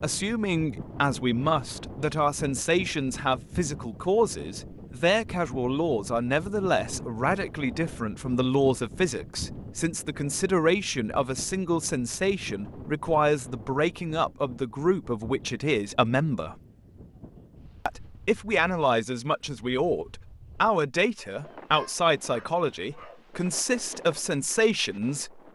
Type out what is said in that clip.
Assuming, as we must, that our sensations have physical causes, their causal laws are nevertheless radically different from the laws of physics, since the consideration of a single sensation requires the breaking up of the group of which it is a member. If we analyze as much as we ought, our data, outside psychology, consist of sensations